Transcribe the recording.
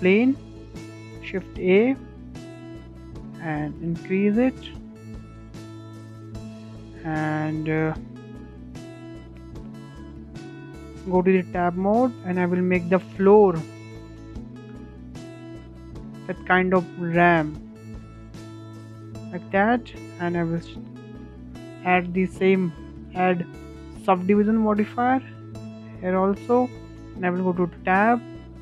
plane, Shift A, and increase it, and go to the tab mode, and I will make the floor that kind of ram like that, and I will add the same add subdivision modifier here also, and I will go to tab